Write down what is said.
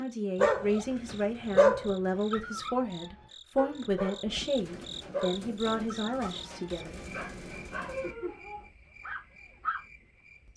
D8, raising his right hand to a level with his forehead, formed with it a shade. Then he brought his eyelashes together.